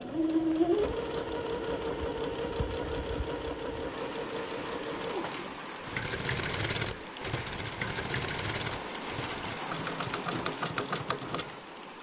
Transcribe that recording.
(no speech)